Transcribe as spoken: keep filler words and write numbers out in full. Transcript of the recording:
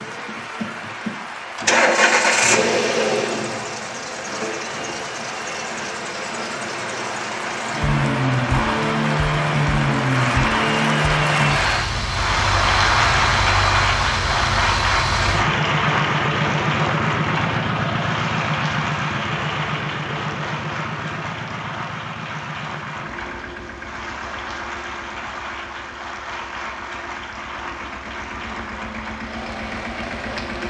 (no speech)